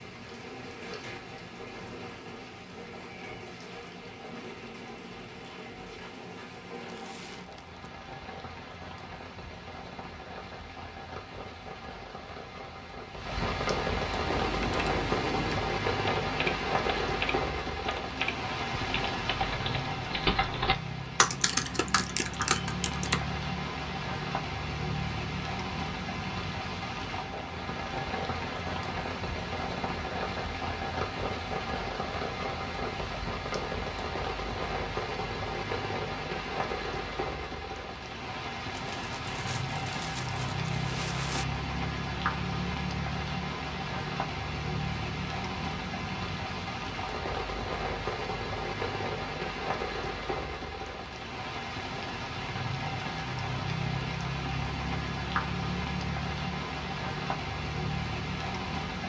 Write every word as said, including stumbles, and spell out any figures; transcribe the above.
(no speech)